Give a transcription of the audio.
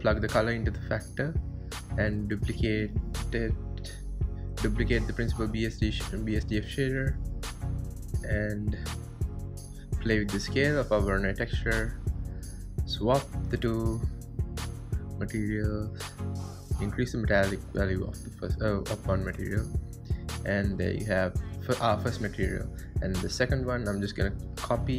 plug the color into the factor and duplicate the principal BSDF shader and play with the scale of our Voronoi texture. Swap the two materials, increase the metallic value of the first of one material, and there you have our first material. And the second one, I'm just gonna copy